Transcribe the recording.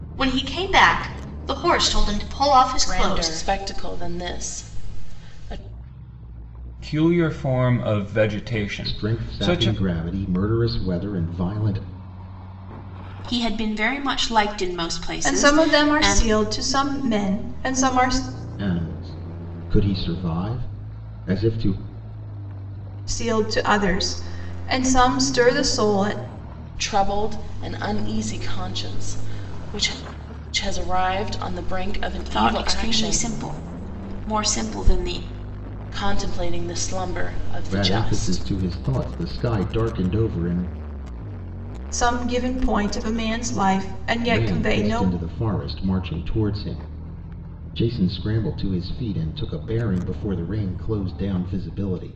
When he came back, the horse told him to pull off his clothes. Spectacle than this. Peculiar form of vegetation. Strength-sapping gravity, murderous weather, and violent... He had been very much liked in most places. And some of them are sealed to some men, and some are... Animals. Could he survive? As if to... Sealed to others, and some stir the soul at... Troubled and uneasy conscience, which has arrived on the brink of an evil extremely simple, more simple than the... Contemplating the slumber of the just. Emphasis to his thoughts, the sky darkened over him. Some given point of a man's life, and yet convey no... into the forest, marching towards him. Jason scrambled to his feet and took a bearing before the rain closed down visibility.